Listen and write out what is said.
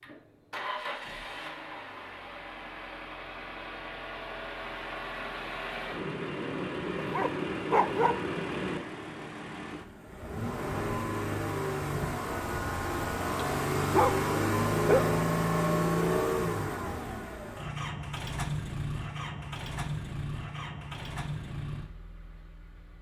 (no speech)